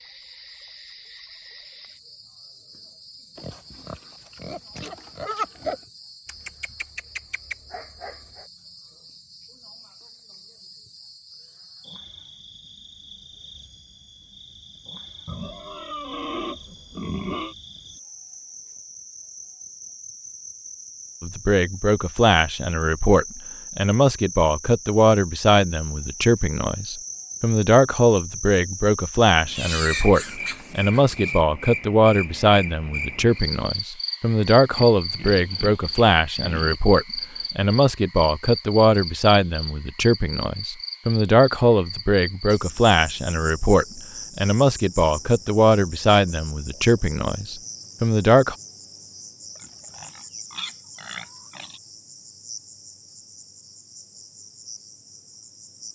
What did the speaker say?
The brig broke a flash and a report, and a musket ball cut the water beside them with a chirping noise. From the dark hull of the brig broke a flash and a report, and a musket ball cut the water beside them with a chirping noise. From the dark hull of the brig broke a flash and a report, and a musket ball cut the water beside them with a chirping noise. From the dark hull of the brig broke a flash and a report, and a musket ball cut the water beside them with a chirping noise. From the dark